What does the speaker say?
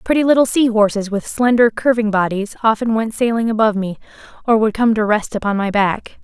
Pretty little seahorses with slender, curving bodies often went sailing above me, or would come to rest upon my back.